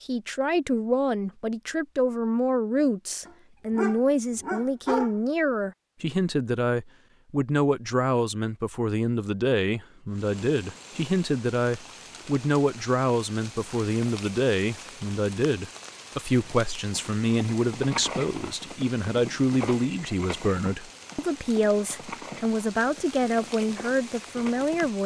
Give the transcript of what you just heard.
He tried to run, but he tripped over more roots, and the noises only came nearer. He hinted that I would know what drowse meant before the end of the day, and I did. He hinted that I would know what drowse meant before the end of the day, and I did. A few questions from me and he would have been exposed, even had I truly believed he was Bernard. The peels, and was about to get up when he heard the familiar voice.